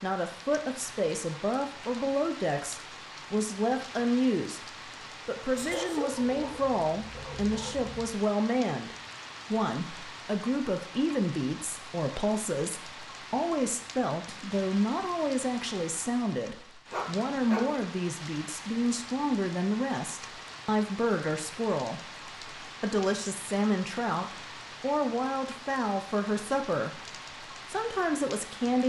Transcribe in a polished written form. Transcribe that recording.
Not a foot of space above or below decks was left unused, but provision was made for all, and the ship was well manned. 1. A group of even beats, or pulses, always felt, though not always actually sounded, one or more of these beats being stronger than the rest. Live bird or squirrel, a delicious salmon trout, or a wild fowl for her supper. Sometimes it was candy